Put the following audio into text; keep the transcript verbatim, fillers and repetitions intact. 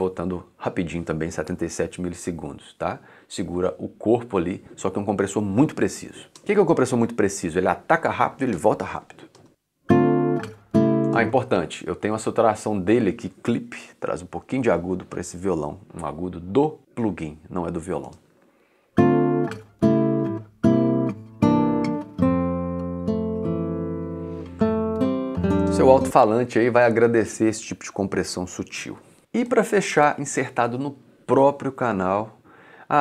Voltando rapidinho também, setenta e sete milissegundos, tá? Segura o corpo ali, só que é um compressor muito preciso. O que é um compressor muito preciso? Ele ataca rápido e ele volta rápido. Ah, importante, eu tenho a saturação dele aqui, clip, traz um pouquinho de agudo para esse violão. Um agudo do plugin, não é do violão. Seu alto-falante aí vai agradecer esse tipo de compressão sutil. E para fechar, insertado no próprio canal,